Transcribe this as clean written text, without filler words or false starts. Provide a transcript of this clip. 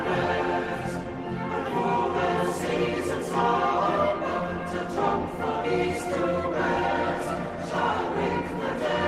(no speech)